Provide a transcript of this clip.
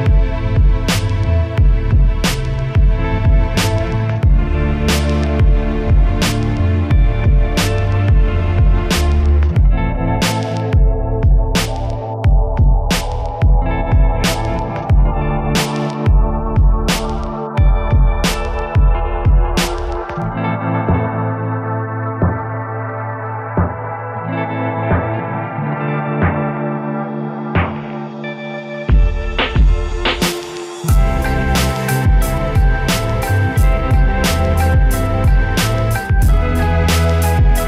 (no speech)